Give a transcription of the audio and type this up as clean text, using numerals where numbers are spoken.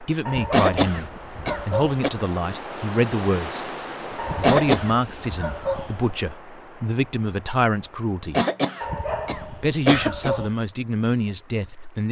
"Give it me," cried Henry, and holding it to the light, he read the words: "The body of Mark Fitton, the butcher, the victim of a tyrant's cruelty. Better you should suffer the most ignominious death than